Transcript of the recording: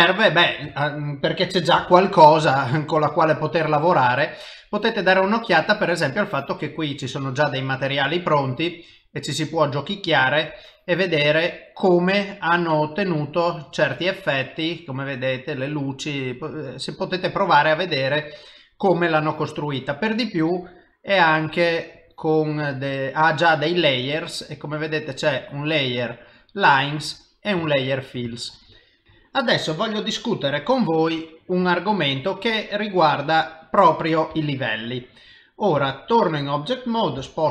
serve? Beh, perché c'è già qualcosa con la quale poter lavorare. Potete dare un'occhiata per esempio al fatto che qui ci sono già dei materiali pronti e ci si può giochicchiare e vedere come hanno ottenuto certi effetti, come vedete le luci, se potete provare a vedere come l'hanno costruita. Per di più è anche ha già dei layers e come vedete c'è un layer lines e un layer fills. Adesso voglio discutere con voi un argomento che riguarda proprio i livelli. Ora torno in Object Mode, sposto